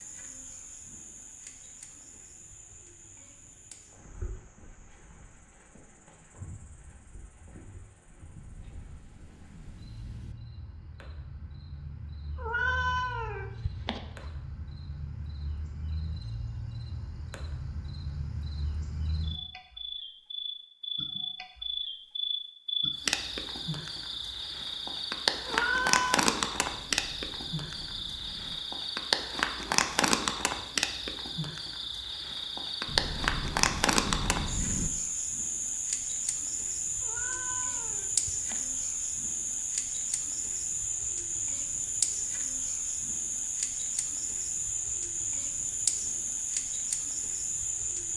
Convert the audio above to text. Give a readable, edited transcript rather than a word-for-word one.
(no speech)